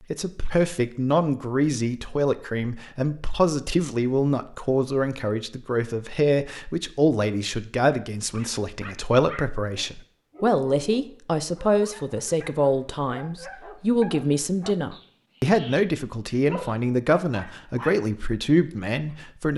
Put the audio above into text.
It's a perfect, non-greasy toilet cream and positively will not cause or encourage the growth of hair, which all ladies should guard against when selecting a toilet preparation. Well, Letty, I suppose for the sake of old times, you will give me some dinner. He had no difficulty in finding the governor, a greatly perturbed man, for an